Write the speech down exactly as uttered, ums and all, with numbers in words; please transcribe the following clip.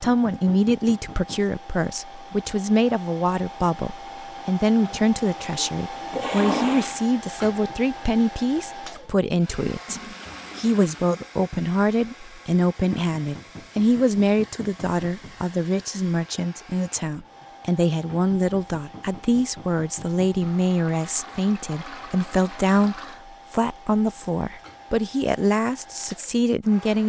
Tom went immediately to procure a purse, which was made of a water bubble, and then returned to the treasury, where he received a silver three-penny piece put into it. He was both open-hearted and open-handed, and he was married to the daughter of the richest merchant in the town, and they had one little daughter. At these words, the lady mayoress fainted and fell down flat on the floor, but he at last succeeded in getting